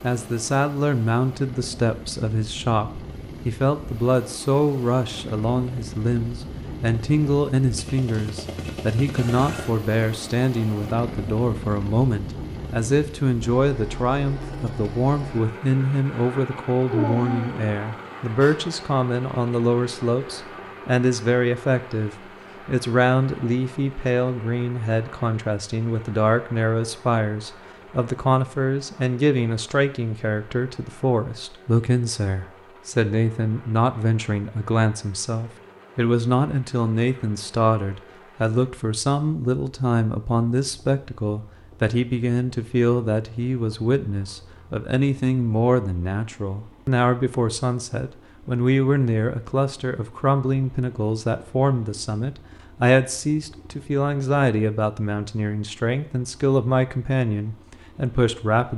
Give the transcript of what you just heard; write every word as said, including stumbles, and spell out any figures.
As the saddler mounted the steps of his shop, he felt the blood so rush along his limbs and tingle in his fingers that he could not forbear standing without the door for a moment, as if to enjoy the triumph of the warmth within him over the cold morning air. The birch is common on the lower slopes and is very effective, its round, leafy, pale green head contrasting with the dark, narrow spires of the conifers and giving a striking character to the forest. "Look in, sir," said Nathan, not venturing a glance himself. It was not until Nathan Stoddard had looked for some little time upon this spectacle that he began to feel that he was witness of anything more than natural. An hour before sunset, when we were near a cluster of crumbling pinnacles that formed the summit, I had ceased to feel anxiety about the mountaineering strength and skill of my companion, and pushed rapidly